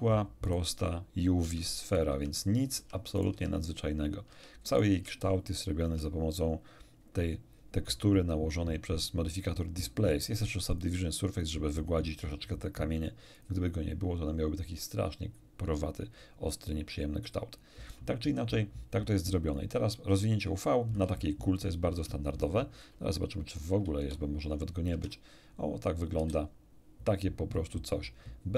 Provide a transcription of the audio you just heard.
zwykła, prosta UV sfera, więc nic absolutnie nadzwyczajnego. Cały jej kształt jest robiony za pomocą tej tekstury nałożonej przez modyfikator Displace. Jest jeszcze Subdivision Surface, żeby wygładzić troszeczkę te kamienie. Gdyby go nie było, to one miałyby taki strasznie porowaty, ostry, nieprzyjemny kształt. Tak czy inaczej, tak to jest zrobione. I teraz rozwinięcie UV na takiej kulce jest bardzo standardowe. Teraz zobaczymy, czy w ogóle jest, bo może nawet go nie być. O, tak wygląda. Takie po prostu coś.